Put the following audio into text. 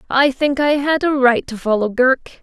I think I had a right to follow Gurk.